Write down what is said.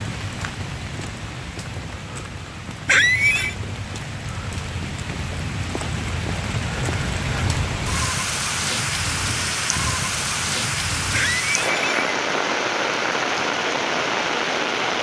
(no speech)